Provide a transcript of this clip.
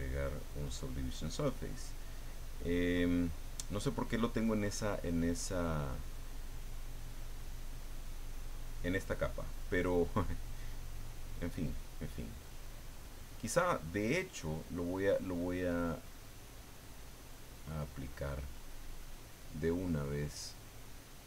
agregar un Subdivision Surface. No sé por qué lo tengo en esta capa, pero en fin. Quizá de hecho lo voy a aplicar de una vez